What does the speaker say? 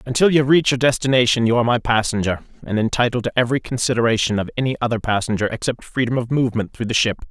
Until you reach your destination, you are my passenger, and entitled to every consideration of any other passenger except freedom of movement through the ship.